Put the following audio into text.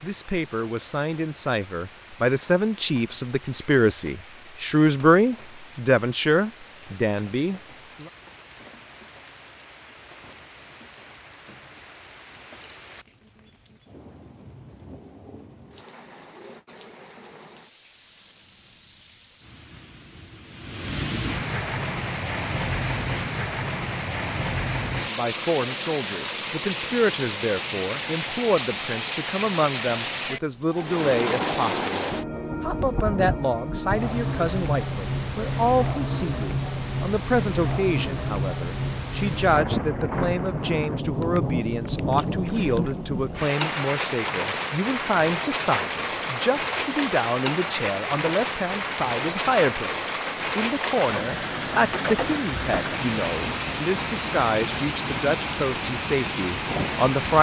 This paper was signed in cipher by the 7 chiefs of the conspiracy: Shrewsbury, Devonshire, Danby, by foreign soldiers. The conspirators, therefore, implored the prince to come among them with as little delay as possible. Hop up on that log side of your cousin Whitefoot, where all can see you. On the present occasion, however, she judged that the claim of James to her obedience ought to yield to a claim more sacred. You will find the sergeant just sitting down in the chair on the left-hand side of the fireplace, in the corner, at the King's Head, you know. In this disguise reached the Dutch coast in safety on the Friday